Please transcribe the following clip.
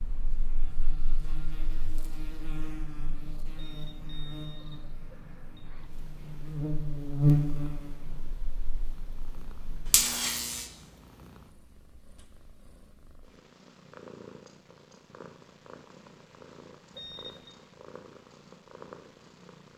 (no speech)